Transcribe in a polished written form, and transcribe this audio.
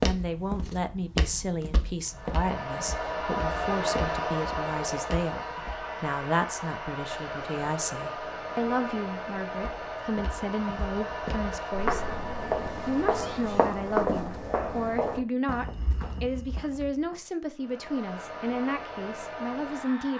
and they won't let me be silly in peace and quietness, but will force me to be as wise as they are. Now that's not British liberty, I say. I love you, Margaret, Clement said in a low, earnest voice. You must know that I love you, or if you do not, it is because there is no sympathy between us, and in that case, my love is indeed